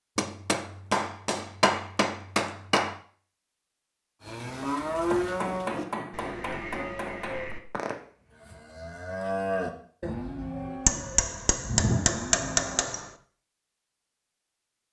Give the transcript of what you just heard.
(no speech)